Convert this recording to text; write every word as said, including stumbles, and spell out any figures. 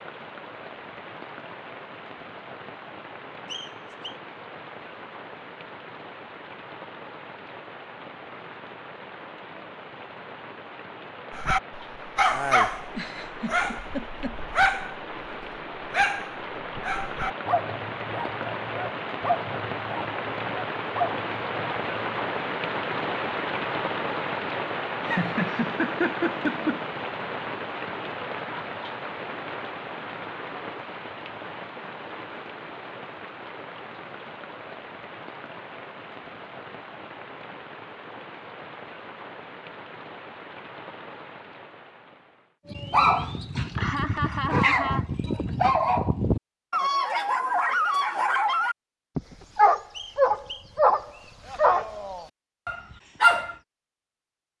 Ai.